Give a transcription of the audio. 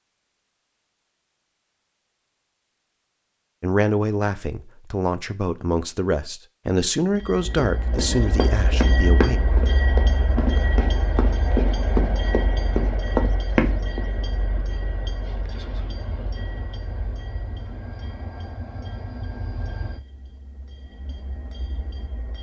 and ran away laughing to launch her boat amongst the rest. And the sooner it grows dark, the sooner the ash will be awake.